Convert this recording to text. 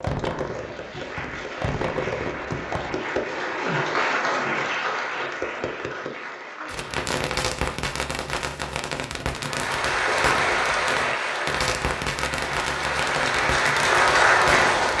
(no speech)